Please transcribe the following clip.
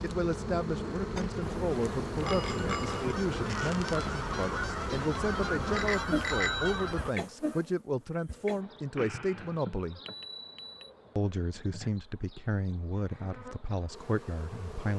It will establish workmen's control over production and distribution of manufactured products, and will set up a general control over the banks, which it will transform into a state monopoly. Soldiers who seemed to be carrying wood out of the palace courtyard and piling